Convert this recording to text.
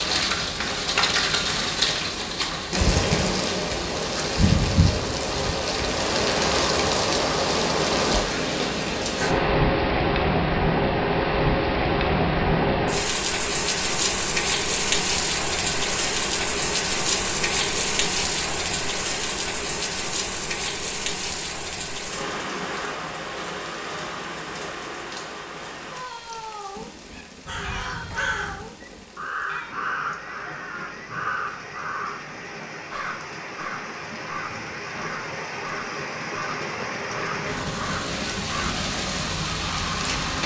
(no speech)